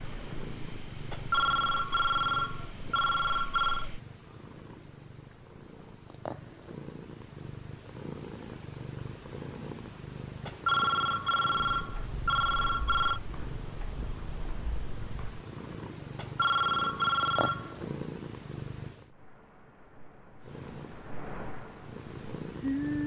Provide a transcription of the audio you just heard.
(no speech)